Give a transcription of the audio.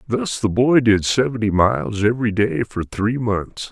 Thus the boy did 70 miles every day for 3 months.